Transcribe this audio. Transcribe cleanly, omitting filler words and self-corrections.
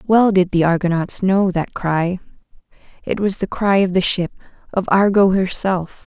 Well did the Argonauts know that cry. It was the cry of the ship, of Argo herself,